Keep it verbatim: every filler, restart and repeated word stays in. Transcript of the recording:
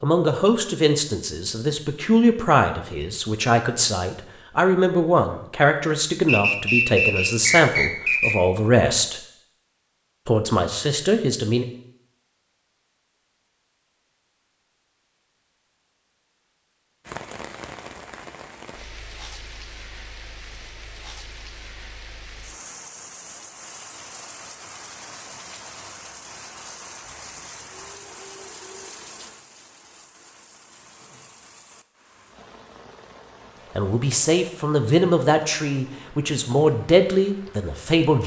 Among a host of instances of this peculiar pride of his which I could cite, I remember one, characteristic enough to be taken as the sample of all the rest. Towards my sister, his demeanour and will be safe from the venom of that tree which is more deadly than the fabled